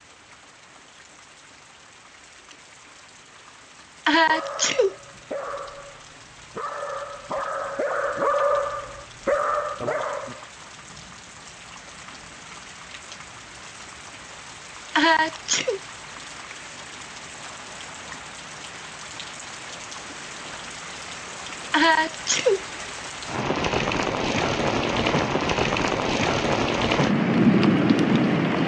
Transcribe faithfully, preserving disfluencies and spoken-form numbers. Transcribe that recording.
Achoo! Achoo! Achoo!